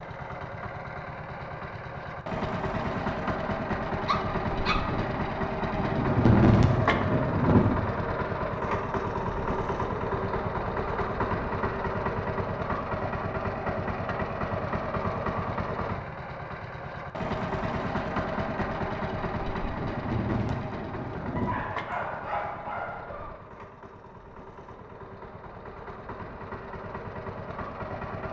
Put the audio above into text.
(no speech)